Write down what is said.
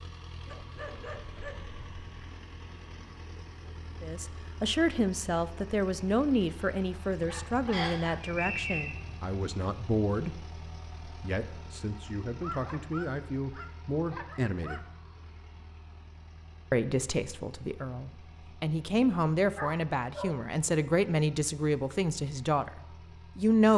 Assured himself that there was no need for any further struggling in that direction. I was not bored. Yet, since you have been talking to me, I feel more animated. Very distasteful to the Earl, and he came home therefore in a bad humor and said a great many disagreeable things to his daughter. You know